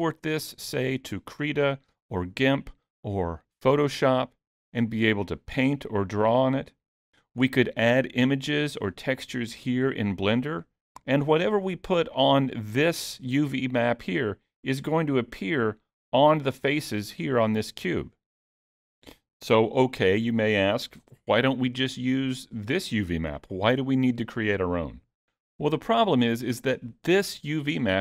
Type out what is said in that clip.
export this, say, to Krita or GIMP or Photoshop and be able to paint or draw on it. We could add images or textures here in Blender, and whatever we put on this UV map here is going to appear on the faces here on this cube. So, okay, you may ask, why don't we just use this UV map? Why do we need to create our own? Well, the problem is that this UV map